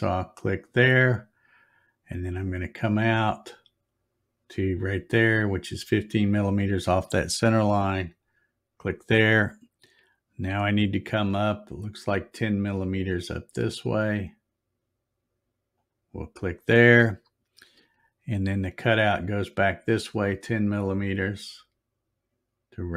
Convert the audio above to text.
So I'll click there, and then I'm going to come out to right there, which is 15 millimeters off that center line. Click there. Now I need to come up, it looks like 10 millimeters up this way. We'll click there. And then the cutout goes back this way, 10 millimeters.